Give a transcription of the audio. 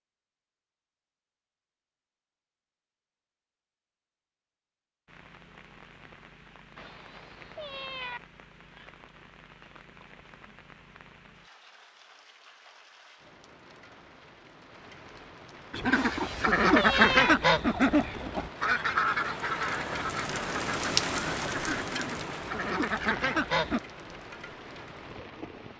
(no speech)